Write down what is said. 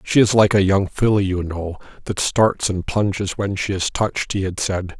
She is like a young filly, you know, that starts and plunges when she is touched, he had said.